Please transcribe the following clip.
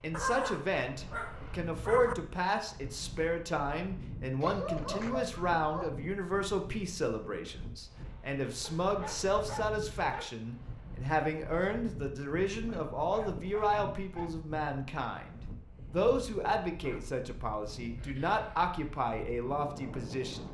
In such event, it can afford to pass its spare time in one continuous round of universal peace celebrations, and of smug self-satisfaction in having earned the derision of all the virile peoples of mankind. Those who advocate such a policy do not occupy a lofty position.